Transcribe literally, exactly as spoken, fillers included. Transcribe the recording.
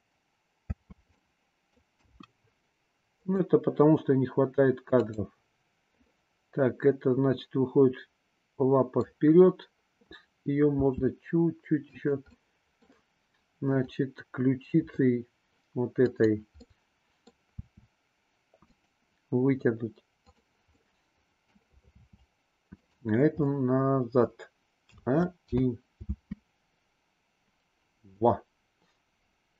Ну, это потому что не хватает кадров. Так, это значит выходит лапа вперед. Ее можно чуть-чуть еще, значит, ключицей вот этой вытянуть. А это назад. А? И... Во.